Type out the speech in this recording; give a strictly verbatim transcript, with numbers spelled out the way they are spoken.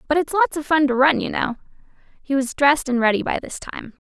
but it's lots of fun to run, you know. He was dressed and ready by this time.